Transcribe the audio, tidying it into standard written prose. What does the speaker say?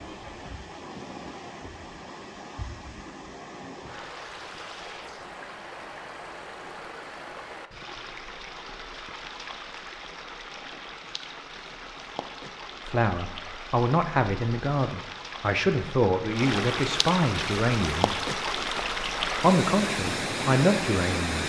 Flower, I will not have it in the garden. I should have thought that you would have despised geraniums. On the contrary, I love geraniums.